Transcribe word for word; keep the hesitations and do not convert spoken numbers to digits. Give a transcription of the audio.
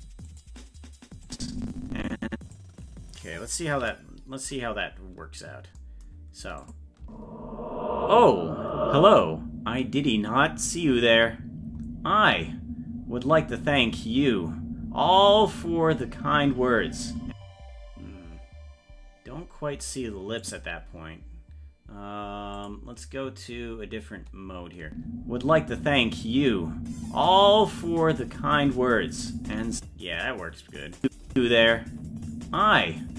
Okay, let's see how that let's see how that works out. So, oh, hello. I did not see you there. I would like to thank you all for the kind words. Hmm. Don't quite see the lips at that point. Um, let's go to a different mode here. Would like to thank you all for the kind words. And yeah, that works good. You there. I